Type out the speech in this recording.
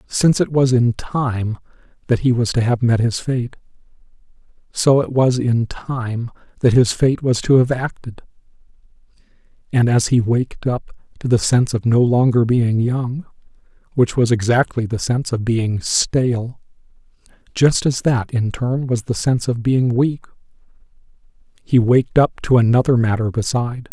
since it was in time that he was to have met his fate. So it was in time that his fate was to have acted. And as he waked up to the sense of no longer being young, which was exactly the sense of being stale, just as that, in turn, was the sense of being weak, he waked up to another matter beside,